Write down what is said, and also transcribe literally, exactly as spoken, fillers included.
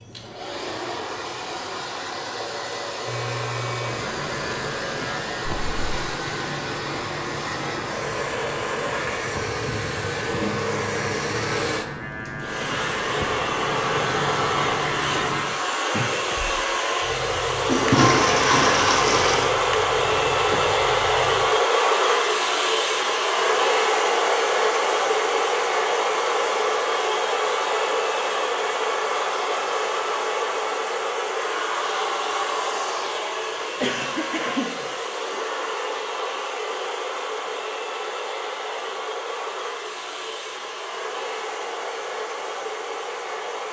(no speech)